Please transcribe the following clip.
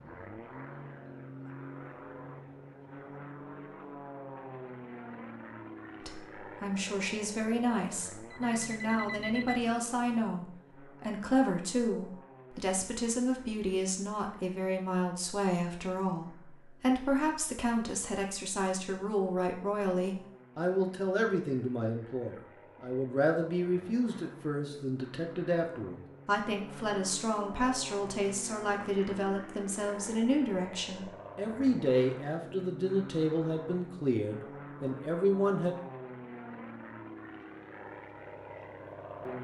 I'm sure she is very nice, nicer now than anybody else I know, and clever too. The despotism of beauty is not a very mild sway after all, and perhaps the Countess had exercised her rule right royally. I will tell everything to my employer. I would rather be refused at first than detected afterward. I think Fleda's strong pastoral tastes are likely to develop themselves in a new direction. Every day after the dinner table had been cleared, and everyone had